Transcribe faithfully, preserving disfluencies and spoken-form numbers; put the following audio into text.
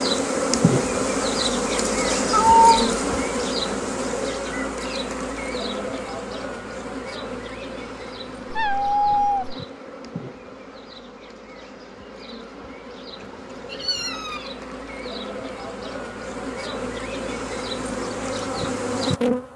(no speech)